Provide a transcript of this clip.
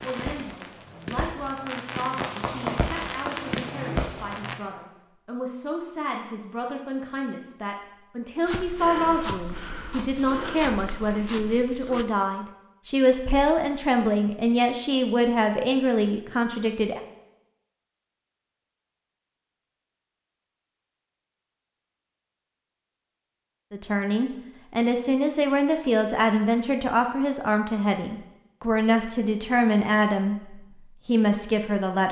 For many, like Rosalind's father, he kept out of his inheritance by his brother, and was so sad at his brother's unkindness that, until he saw Rosalind, he did not care much whether he lived or died. She was pale and trembling, and yet she would have angrily contradicted the turning, and as soon as they were in the fields Adam ventured to offer his arm to Hetty. Were enough to determine Adam. He must give her the letter.